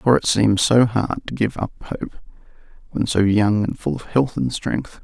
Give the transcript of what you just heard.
for it seems so hard to give up hope when so young and full of health and strength.